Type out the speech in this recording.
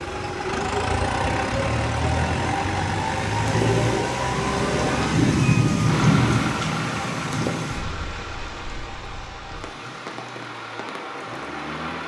(no speech)